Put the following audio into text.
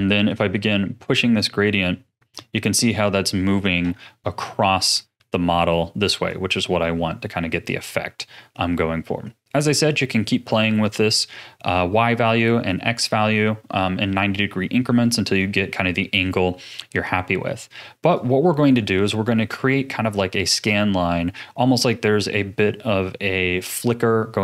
And then if I begin pushing this gradient, you can see how that's moving across the model this way, which is what I want to kind of get the effect I'm going for. As I said, you can keep playing with this Y value and X value in 90-degree increments until you get kind of the angle you're happy with. But what we're going to do is we're going to create kind of like a scan line, almost like there's a bit of a flicker going